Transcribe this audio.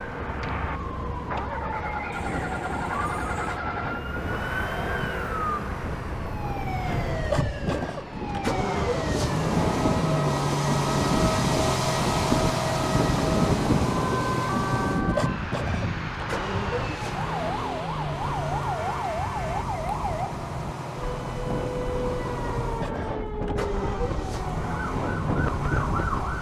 (no speech)